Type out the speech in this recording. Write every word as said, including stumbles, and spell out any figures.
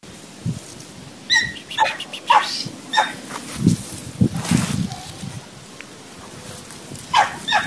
(no speech)